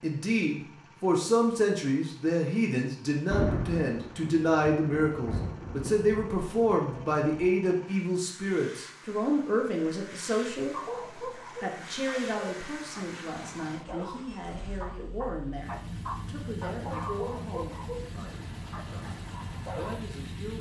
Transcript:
Indeed, for some centuries, the heathens did not pretend to deny the miracles, but said they were performed by the aid of evil spirits. Jerome Irving was at the social at the Cherry Valley Parsonage last night, and he had Harriet Warren there. Took her there and drove her home.